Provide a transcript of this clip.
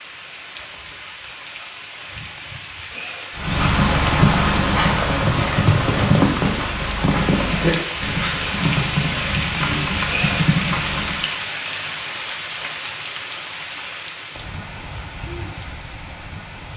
(no speech)